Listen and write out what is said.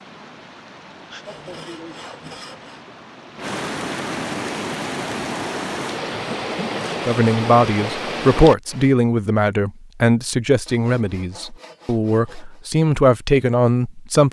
Governing bodies, reports dealing with the matter, and suggesting remedies. Work seem to have taken on something